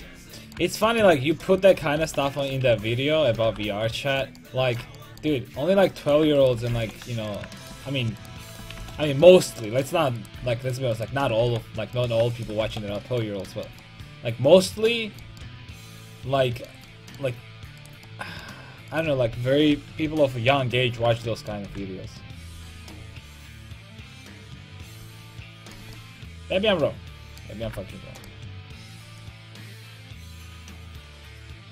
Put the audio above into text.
It's funny, like, you put that kind of stuff on in that video about VR chat. Like, dude, only like 12-year-olds and like, you know, I mean mostly. Let's be honest, like not all people watching it are 12-year-olds, but like mostly, like I don't know, like very people of a young age watch those kind of videos. Maybe I'm wrong. Maybe I'm fucking wrong.